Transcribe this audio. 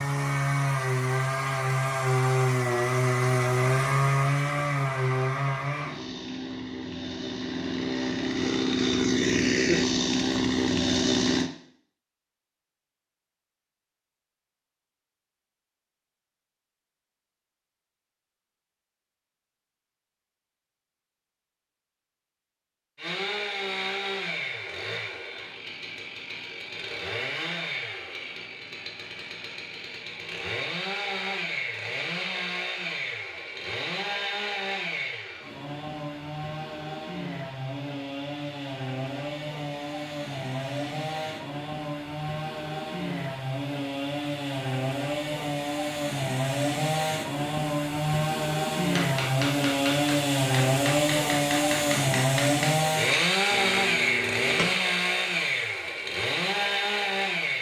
(no speech)